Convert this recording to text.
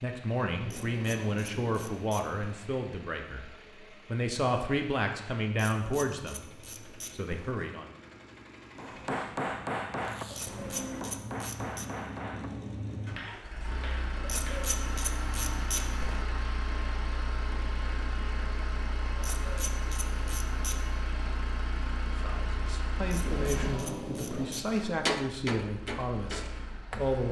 Next morning, 3 men went ashore for water and filled the breaker, when they saw 3 blacks coming down towards them, so they hurried on. High information with the precise accuracy of an economist, all the